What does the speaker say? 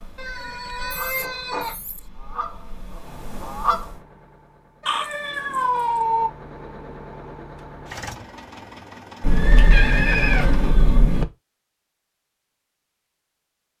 (no speech)